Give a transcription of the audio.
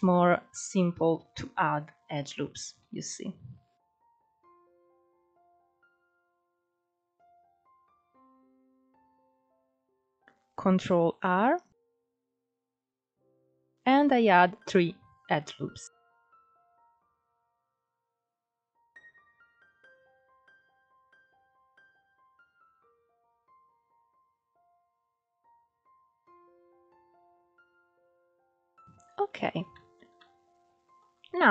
more simple to add edge loops, you see. Ctrl R, and I add 3 edge loops. Okay. Now